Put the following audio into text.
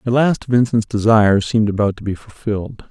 At last Vincent's desires seemed about to be fulfilled.